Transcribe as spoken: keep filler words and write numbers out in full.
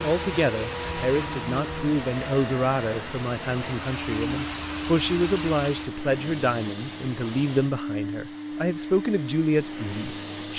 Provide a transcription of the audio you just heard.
Altogether, Paris did not prove an Eldorado for my handsome countrywoman, for she was obliged to pledge her diamonds and to leave them behind her. I have spoken of Juliet's beauty.